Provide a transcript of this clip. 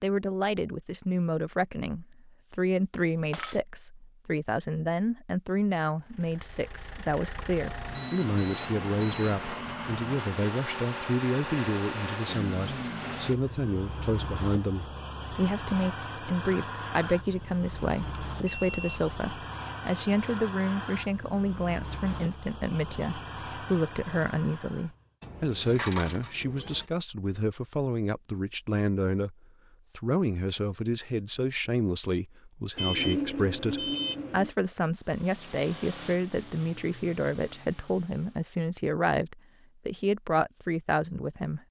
They were delighted with this new mode of reckoning. 3 and 3 made 6. 3,000 then, and 3 now made 6. That was clear. In the moment he had raised her up, and together they rushed out through the open door into the sunlight, Sir Nathaniel close behind them. We have to make, in brief, I beg you to come this way to the sofa. As she entered the room, Grushenka only glanced for an instant at Mitya, who looked at her uneasily. As a social matter, she was disgusted with her for following up the rich landowner. Throwing herself at his head so shamelessly was how she expressed it. As for the sum spent yesterday, he asserted that Dmitri Fyodorovich had told him, as soon as he arrived, that he had brought 3,000 with him,